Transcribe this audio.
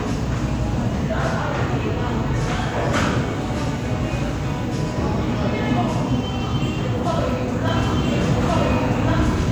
(no speech)